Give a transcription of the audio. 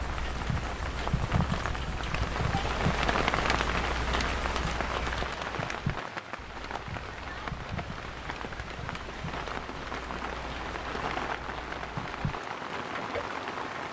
(no speech)